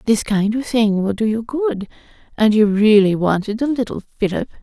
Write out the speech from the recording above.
This kind of thing will do you good, and you really wanted a little fillip.